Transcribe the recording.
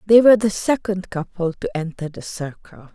They were the second couple to enter the circle.